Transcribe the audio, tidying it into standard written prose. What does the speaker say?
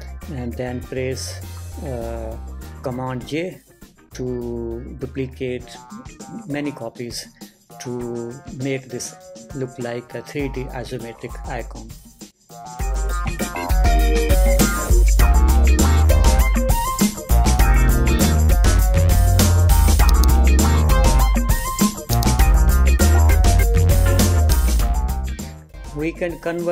and then press Command J to duplicate many copies to make this look like a 3D isometric icon. We can convert